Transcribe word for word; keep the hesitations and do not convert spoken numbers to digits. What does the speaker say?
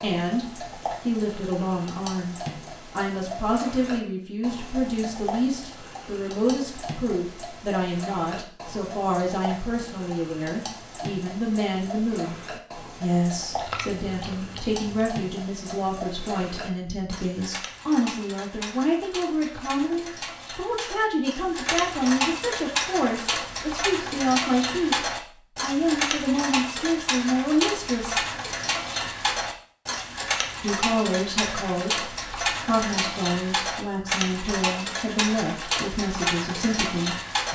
And," he lifted a long arm, "I must positively refuse to produce the least, the remotest proof that I am not, so far as I am personally aware, even the Man in the Moon." "Yes," said Danton, taking refuge in Missus Lawford's white and intent gaze. "Honestly, Arthur, when I think over it calmly, the whole tragedy comes back on me with such a force it sweeps me off my feet. I am for the moment scarcely my own mistress." Few callers had called. Hothouse flowers, waxen and pale, had been left with messages of sympathy.